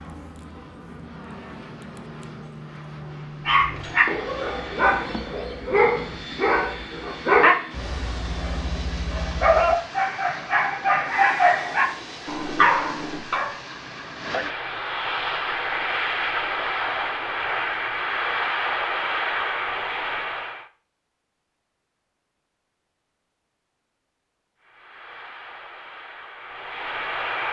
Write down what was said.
(no speech)